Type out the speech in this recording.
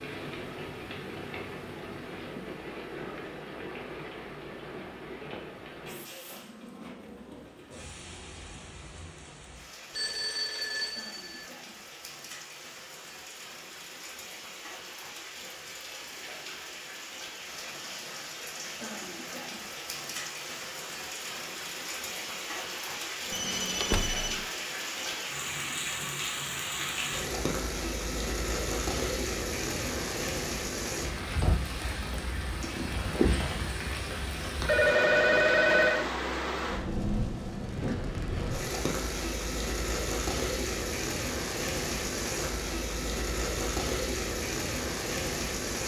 (no speech)